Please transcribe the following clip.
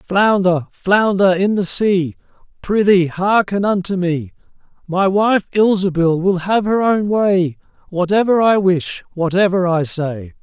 Flounder, flounder in the sea, prithee hearken unto me. My wife Ilsebil will have her own way, whatever I wish, whatever I say.